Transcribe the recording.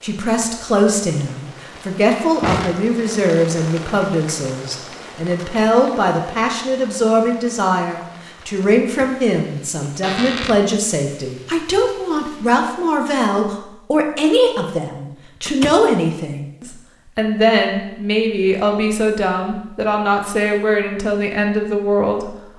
She pressed close to him, forgetful of her new reserves and repugnances, and impelled by the passionate, absorbing desire to wring from him some definite pledge of safety. I don't want Ralph Marvell or any of them to know anything. And then maybe I'll be so dumb that I'll not say a word until the end of the world.